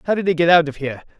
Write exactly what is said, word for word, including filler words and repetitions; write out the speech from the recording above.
How did they get out of here?